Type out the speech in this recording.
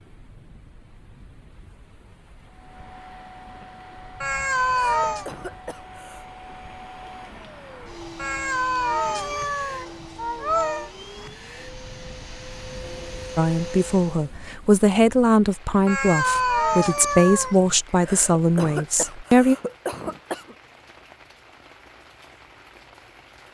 Before her was the headland of Pine Bluff, with its base washed by the sullen waves.